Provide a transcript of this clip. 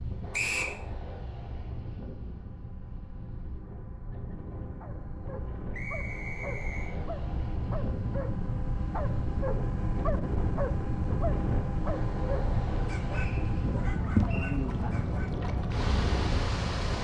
(no speech)